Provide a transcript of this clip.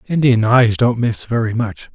Indian eyes don't miss very much.